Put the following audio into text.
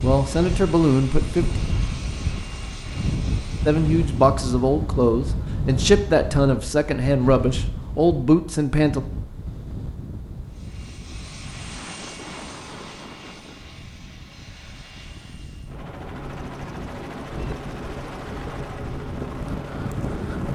Well, Senator Balloon put 7 huge boxes of old clothes and shipped that ton of second-hand rubbish, old boots and pantaloons,